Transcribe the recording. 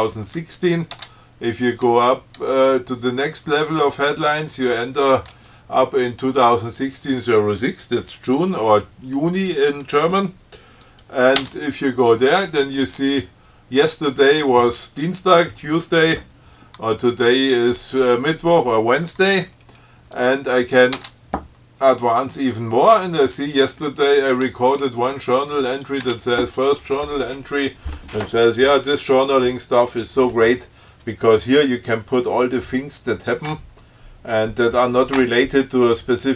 2016. If you go up to the next level of headlines, you enter up in 2016-06, that's June or Juni in German. And if you go there, then you see yesterday was Dienstag, Tuesday, or today is Mittwoch or Wednesday. And I can advance even more, and I see yesterday I recorded one journal entry that says first journal entry, and says, yeah, this journaling stuff is so great because here you can put all the things that happen and that are not related to a specific